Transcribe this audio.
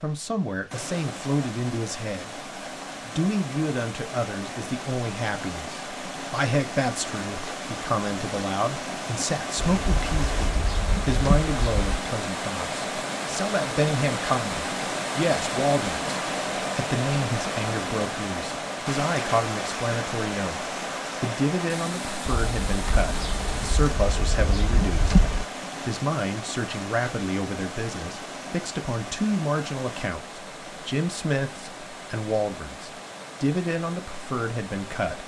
From somewhere, a saying floated into his head. Doing good unto others is the only happiness. By heck, that's true, he commented aloud, and sat smoking peacefully, his mind aglow with pleasant thoughts. Sell that Benningham cotton. Yes, walnuts. At the name his anger broke loose. His eye caught an explanatory note. The dividend on the preferred had been cut. The surplus was heavily reduced. His mind, searching rapidly over their business, fixed upon two marginal accounts, Jim Smith's and Waldron's. Dividend on the preferred had been cut.